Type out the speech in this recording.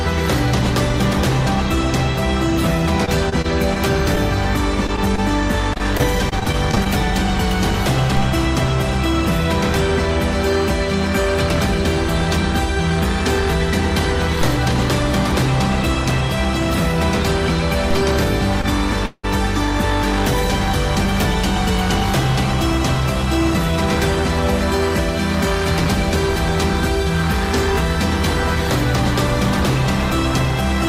(no speech)